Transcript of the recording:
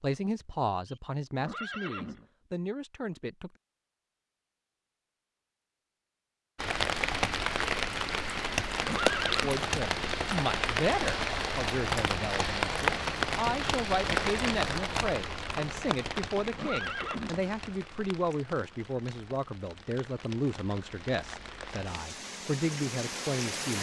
Placing his paws upon his master's knees, the nearest turnspit took towards him. Much better, observed Mendebella the minstrel. I shall write a Cadenetton of praise and sing it before the king. And they have to be pretty well rehearsed before Mrs. Rockerbilt dares let them loose amongst her guests, said I, for Digby had explained the scheme